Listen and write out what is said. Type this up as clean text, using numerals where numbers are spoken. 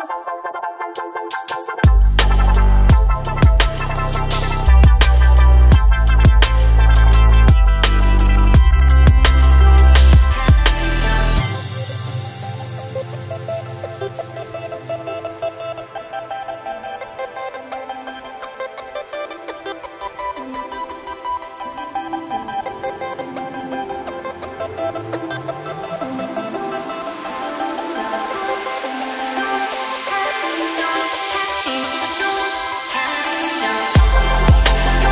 (no speech)